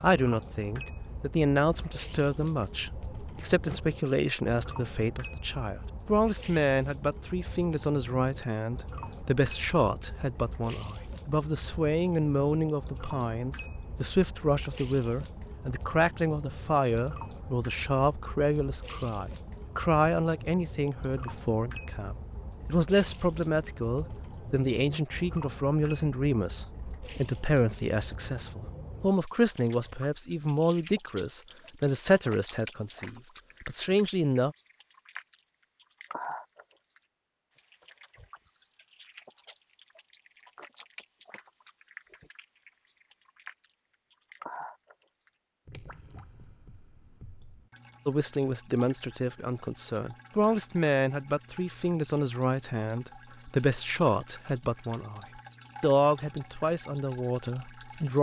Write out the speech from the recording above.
I do not think that the announcement disturbed them much, except in speculation as to the fate of the child. The strongest man had but 3 fingers on his right hand, the best shot had but 1 eye. Above the swaying and moaning of the pines, the swift rush of the river, and the crackling of the fire rolled a sharp, querulous cry, a cry unlike anything heard before in the camp. It was less problematical than the ancient treatment of Romulus and Remus, and apparently as successful. The form of christening was perhaps even more ludicrous than the satirist had conceived, but strangely enough, whistling with demonstrative unconcern. The strongest man had but 3 fingers on his right hand, the best shot had but 1 eye. The dog had been twice underwater, and